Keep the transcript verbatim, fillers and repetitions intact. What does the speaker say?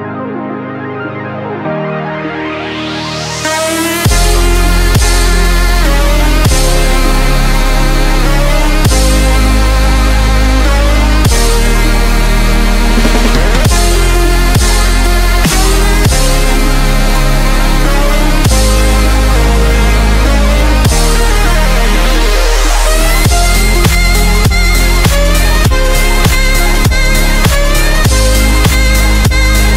(no speech)